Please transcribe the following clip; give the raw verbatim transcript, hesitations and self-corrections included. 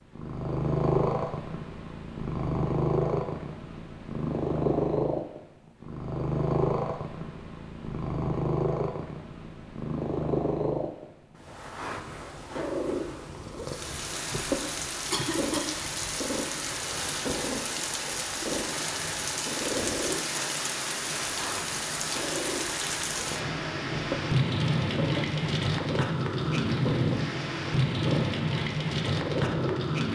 (no speech)